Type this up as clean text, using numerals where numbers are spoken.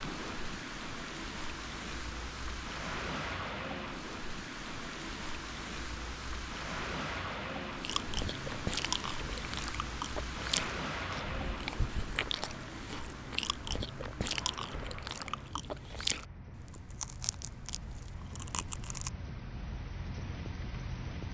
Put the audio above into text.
(no speech)